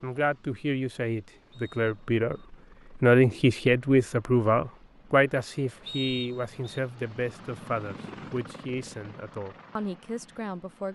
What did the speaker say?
I'm glad to hear you say it, declared Peter, nodding his head with approval, quite as if he was himself the best of fathers, which he isn't at all. He kissed ground before